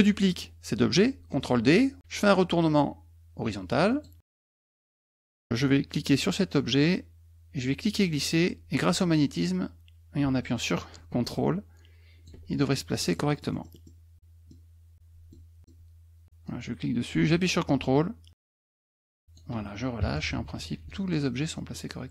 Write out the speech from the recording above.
duplique cet objet, CTRL D, je fais un retournement horizontal, je vais cliquer sur cet objet, et je vais cliquer glisser, et grâce au magnétisme, et en appuyant sur CTRL, il devrait se placer correctement. Voilà, je clique dessus, j'appuie sur CTRL, voilà, je relâche, et en principe, tous les objets sont placés correctement.